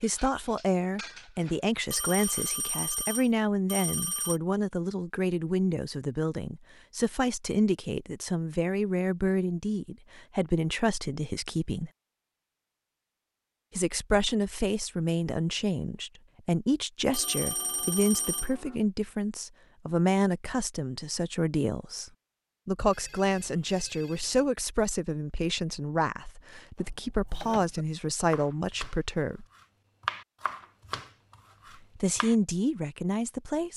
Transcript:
His thoughtful air and the anxious glances he cast every now and then toward one of the little grated windows of the building sufficed to indicate that some very rare bird indeed had been entrusted to his keeping. His expression of face remained unchanged, and each gesture evinced the perfect indifference of a man accustomed to such ordeals. Lecoq's glance and gesture were so expressive of impatience and wrath that the keeper paused in his recital, much perturbed. "Does he indeed recognize the place?"